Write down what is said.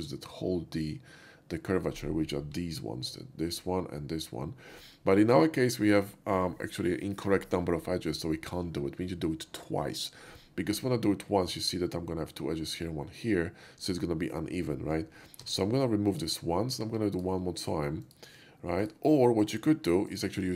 that hold the curvature, which are these ones, this one and this one. But in our case, we have actually an incorrect number of edges, so we can't do it. We need to do it twice. Because when I do it once, you see that I'm going to have 2 edges here and 1 here, so it's going to be uneven, right? So I'm going to remove this once, and I'm going to do one more time, right? Or what you could do is actually use